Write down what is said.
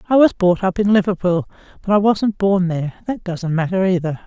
I was brought up in Liverpool, but I wasn't born there. That doesn't matter either.